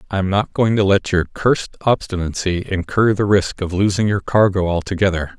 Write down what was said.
I'm not going to let your cursed obstinacy incur the risk of losing your cargo altogether.